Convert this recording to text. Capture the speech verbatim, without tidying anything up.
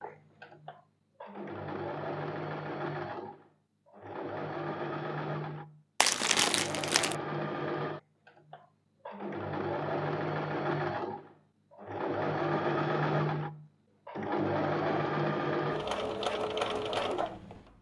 (no speech)